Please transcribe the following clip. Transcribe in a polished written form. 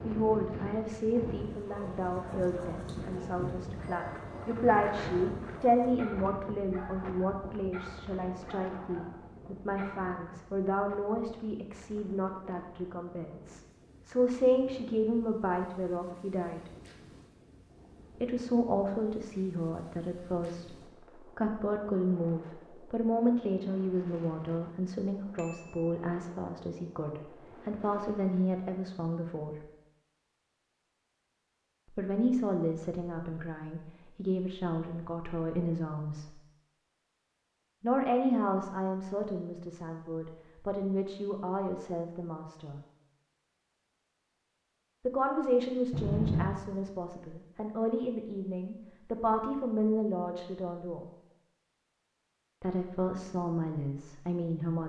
Behold, I have saved thee from that thou fearedst, and soundest glad. Replied she, Tell me in what limb or in what place shall I strike thee with my fangs, for thou knowest we exceed not that recompense. So saying, she gave him a bite whereof he died. It was so awful to see her that at first Cuthbert couldn't move, but a moment later he was in the water and swimming across the pool as fast as he could, and faster than he had ever swum before. But when he saw Liz sitting up and crying, he gave a shout and caught her in his arms. Nor any house, I am certain, Mr. Sandford, but in which you are yourself the master. The conversation was changed as soon as possible, and early in the evening the party from Milner Lodge returned home. That I first saw my Liz, her mother,